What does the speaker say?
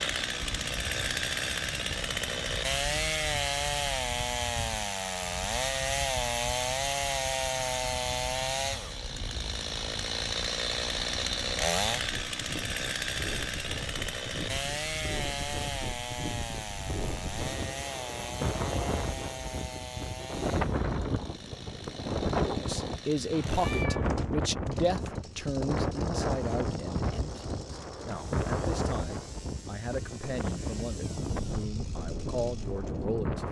Is a pocket which death turns inside out and empties. Now, at this time, I had a companion from London, whom I will call George Rollins.